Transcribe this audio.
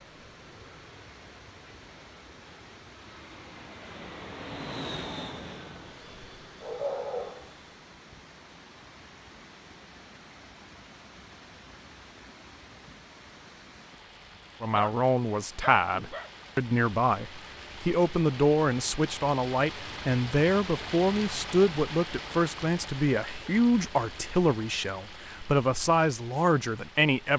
Maroon was tired. Nearby. He opened the door and switched on a light, and there before me stood what looked at first glance to be a huge artillery shell, but of a size larger than any ever